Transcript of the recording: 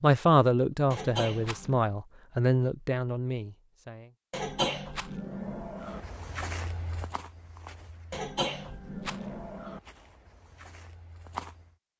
My father looked after her with a smile, and then looked down on me, saying,